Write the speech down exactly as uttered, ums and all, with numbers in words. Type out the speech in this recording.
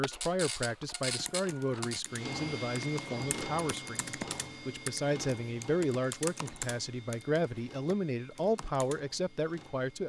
First, prior practice by discarding rotary screens and devising a form of power screen, which besides having a very large working capacity by gravity, eliminated all power except that required to